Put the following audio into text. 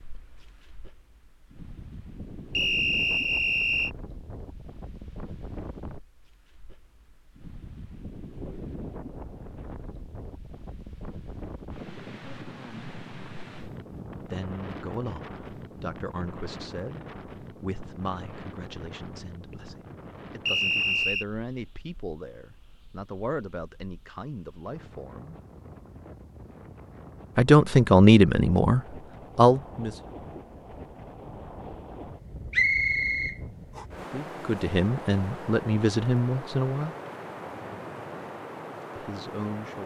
Then go along, Dr. Arnquist said, with my congratulations and blessing. It doesn't even say there are any people there. Not a word about any kind of life form. I don't think I'll need him anymore. Good to him, and let me visit him once in a while. His own shoulder.